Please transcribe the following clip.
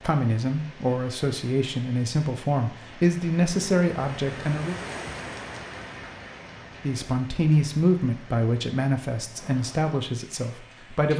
Communism, or association in a simple form, is the necessary object and the spontaneous movement by which it manifests and establishes itself, by